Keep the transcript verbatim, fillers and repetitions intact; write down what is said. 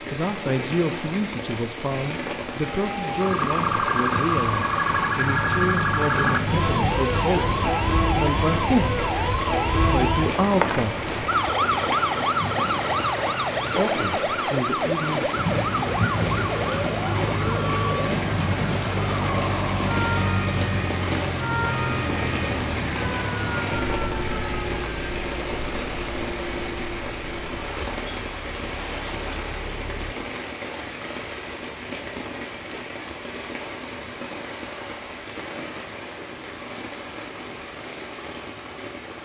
Thus, ideophilicity was found, the perfect George wanted was realized, the mysterious problem of happiness was solved. And by whom? By two outcasts. Often, in the evening,